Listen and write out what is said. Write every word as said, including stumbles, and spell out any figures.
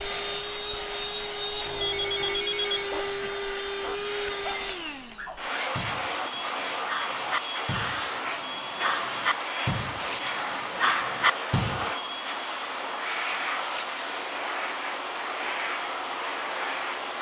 (no speech)